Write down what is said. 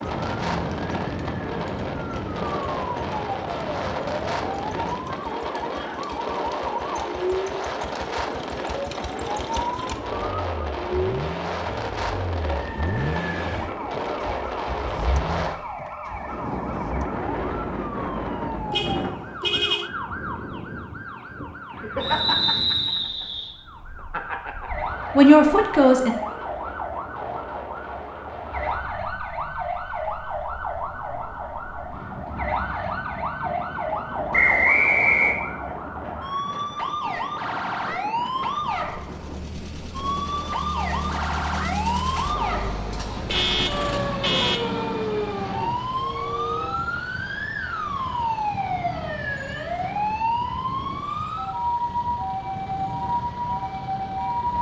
When your foot goes in